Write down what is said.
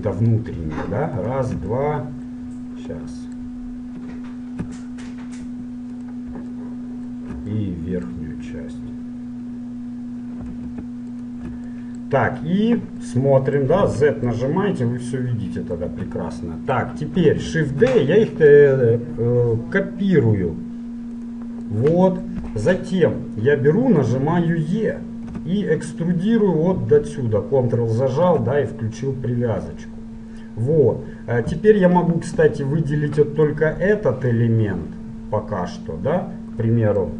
Это внутренний, да? Раз, два. Сейчас. И верхнюю часть. Так, и смотрим, да, Z нажимаете, вы все видите тогда прекрасно. Так, теперь Shift-D, я их копирую. Вот. Затем я беру, нажимаю E и экструдирую вот до сюда. Ctrl зажал, да, и включил привязочку. Вот. Теперь я могу, кстати, выделить вот только этот элемент пока что, да, к примеру.